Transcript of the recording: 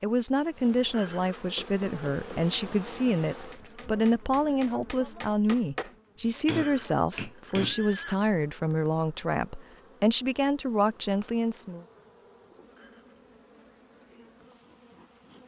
It was not a condition of life which fitted her, and she could see in it, but an appalling and hopeless ennui. She seated herself, for she was tired from her long tramp, and she began to rock gently and smooth.